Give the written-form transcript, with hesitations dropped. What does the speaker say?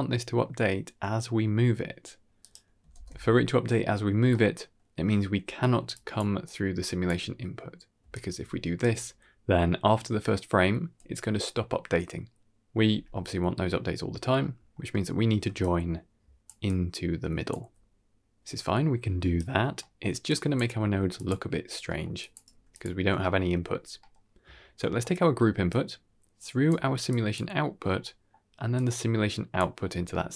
want this to update as we move it. For it to update as we move it, it means we cannot come through the simulation input, because if we do this, then after the first frame, it's going to stop updating. We obviously want those updates all the time, which means that we need to join into the middle. This is fine, we can do that. It's just going to make our nodes look a bit strange because we don't have any inputs. So let's take our group input through our simulation output and then the simulation output into that